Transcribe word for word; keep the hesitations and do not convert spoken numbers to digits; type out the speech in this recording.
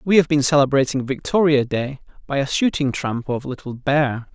We have been celebrating Victoria Day by a shooting tramp of Little Bear.